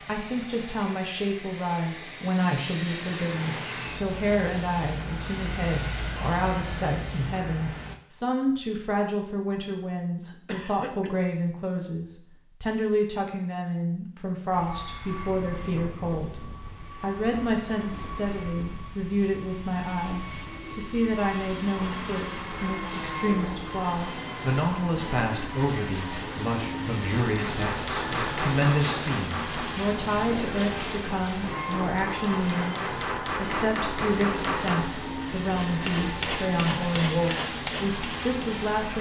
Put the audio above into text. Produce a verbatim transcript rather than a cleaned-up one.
I think just how my shape will rise when I shall be forbidden, till hair and eyes and timid head are out of sight in heaven. Some, too fragile for winter winds, the thoughtful grave encloses, tenderly tucking them in from frost before their feet are cold. I read my sentence steadily, reviewed it with my eyes, to see that I made no mistake in its extremest clause. The Nautilus passed over these lush, luxuriant depths with tremendous speed. Nor tide to earth's to come, nor action near, except through this extent, the realm of the Crayon-oaring wolf. If this was last